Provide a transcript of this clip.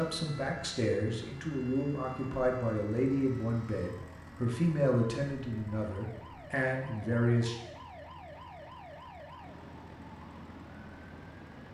up some back stairs into a room occupied by a lady in one bed, her female attendant in another, and in various